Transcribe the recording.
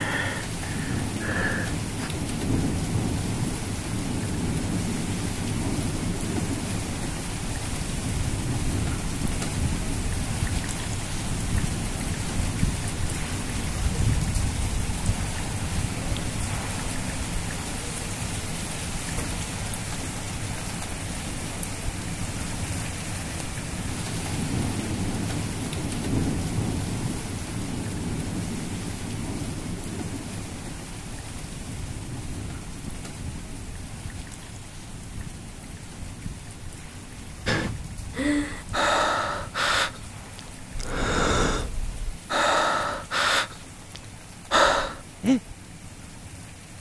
(no speech)